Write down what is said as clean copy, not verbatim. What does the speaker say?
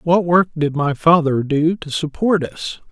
What work did my father do to support us?